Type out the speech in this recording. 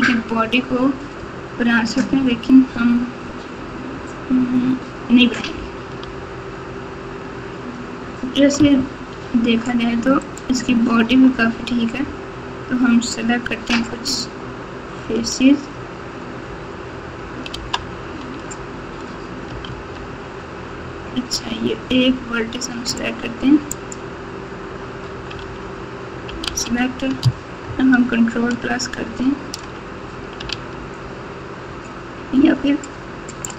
Body को बना सकते हैं, लेकिन हम नहीं बनाएंगे। जैसे देखा जाए तो इसकी बॉडी भी काफ़ी ठीक है, तो हम सेलेक्ट करते हैं कुछ फेसेस। अच्छा, ये एक वर्टेक्स हम सेलेक्ट करते हैं, सेलेक्ट, हम कंट्रोल प्लस करते हैं, या फिर